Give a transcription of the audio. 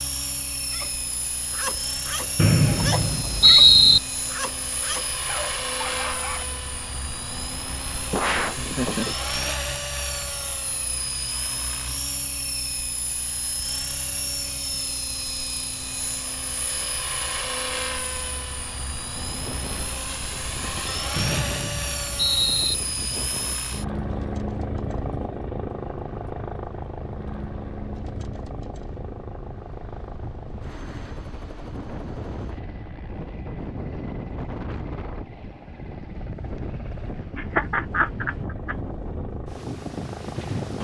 (no speech)